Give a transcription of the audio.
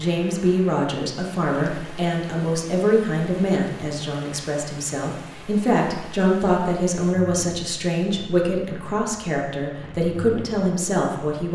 James B. Rogers, a farmer, and a most every kind of man, as John expressed himself. In fact, John thought that his owner was such a strange, wicked, and cross character that he couldn't tell himself what he